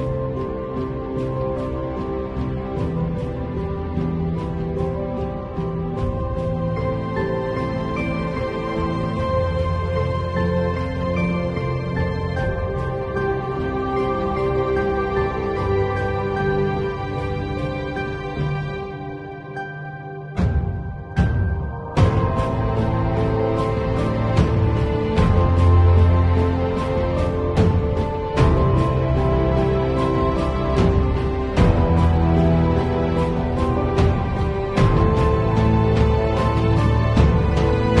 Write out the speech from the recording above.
(no speech)